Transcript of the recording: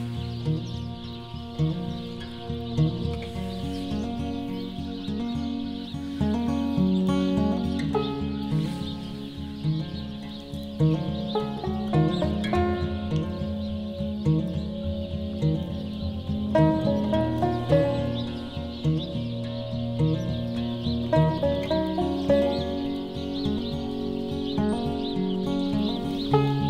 (no speech)